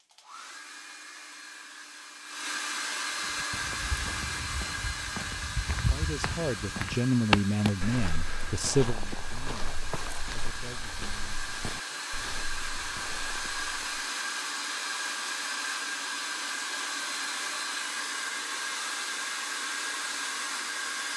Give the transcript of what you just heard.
Quite as hard with a genuinely mannered man, the civil